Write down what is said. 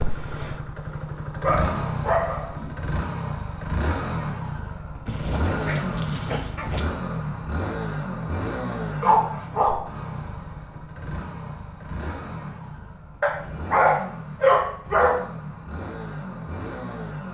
(no speech)